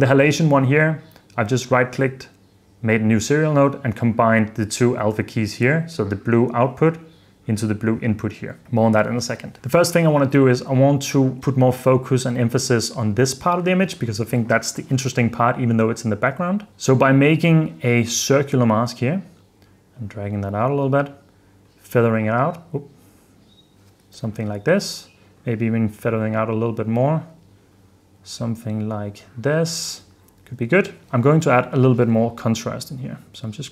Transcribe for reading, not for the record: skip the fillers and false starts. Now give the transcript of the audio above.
The halation one here, I've just right-clicked, made a new serial node and combined the two alpha keys here, so the blue output into the blue input here. More on that in a second. The first thing I want to do is I want to put more focus and emphasis on this part of the image because I think that's the interesting part, even though it's in the background. So by making a circular mask here, and dragging that out a little bit, feathering it out, something like this, maybe even feathering out a little bit more, something like this. Could be good. I'm going to add a little bit more contrast in here. So I'm just